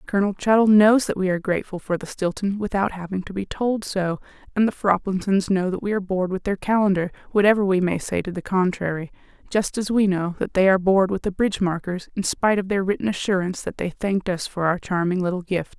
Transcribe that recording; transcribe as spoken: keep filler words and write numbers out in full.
Colonel Chettle knows that we are grateful for the Stilton without having to be told so, and the Froplinsons know that we are bored with their calendar, whatever we may say to the contrary, just as we know that they are bored with the bridge markers, in spite of their written assurance that they thanked us for our charming little gift.